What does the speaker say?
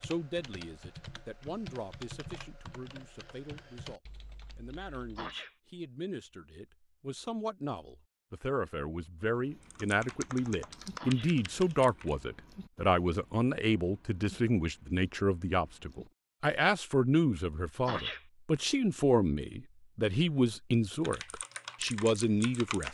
So deadly is it that one drop is sufficient to produce a fatal result, and the manner in which he administered it was somewhat novel. The thoroughfare was very inadequately lit. Indeed, so dark was it that I was unable to distinguish the nature of the obstacle. I asked for news of her father, but she informed me that he was in Zurich. She was in need of rest.